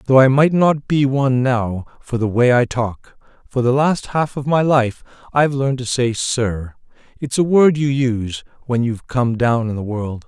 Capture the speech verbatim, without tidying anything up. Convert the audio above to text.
though I might not be one now for the way I talk. For the last half of my life, I've learned to say sir. It's a word you use when you've come down in the world.